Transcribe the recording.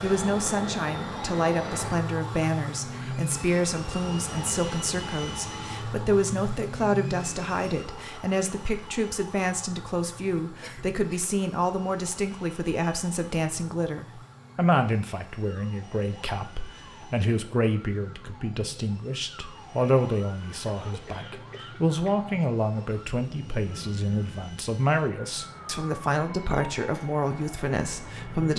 There was no sunshine to light up the splendor of banners and spears and plumes and silken surcoats, but there was no thick cloud of dust to hide it, and as the picked troops advanced into close view, they could be seen all the more distinctly for the absence of dancing glitter. A man, in fact, wearing a grey cap, and whose grey beard could be distinguished, although they only saw his back, was walking along about 20 paces in advance of Marius. From the final departure of moral youthfulness, from the